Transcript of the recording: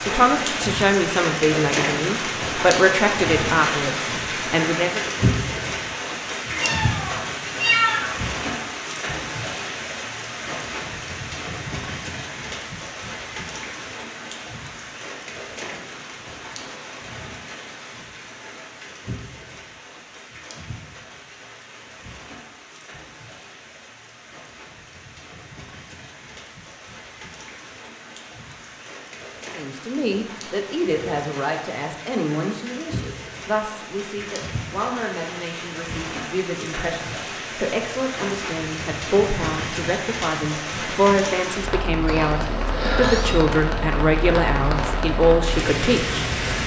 He promised to show me some of these magazines, but retracted it afterwards, and would never... Seems to me that Edith has a right to ask anyone she wishes. Thus, we see that while her imagination received vivid impressions, her excellent understanding had full power to rectify them before her fancies became realities. To the children, at regular hours, in all she could teach.